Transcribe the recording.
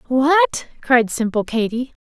"What?" cried Simple Katy.